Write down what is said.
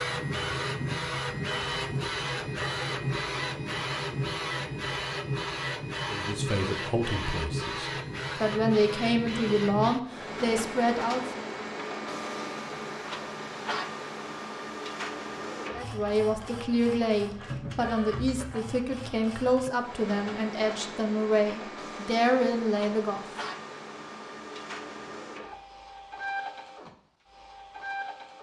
His favorite halting places. But when they came into the lawn, they spread out. That way was the clear glade, but on the east the thicket came close up to them and edged them away. Therein lay the Goths.